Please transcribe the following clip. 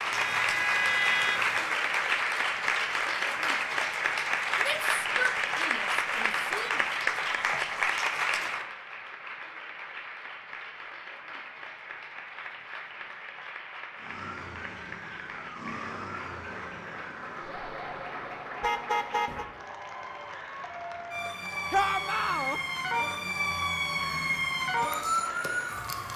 (no speech)